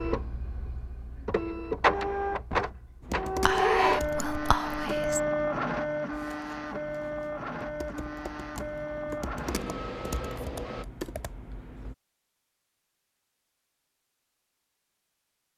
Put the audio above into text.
(no speech)